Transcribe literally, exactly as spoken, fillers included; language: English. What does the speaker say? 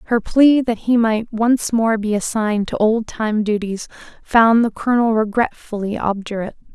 Her plea that he might once more be assigned to old-time duties found the colonel regretfully obdurate.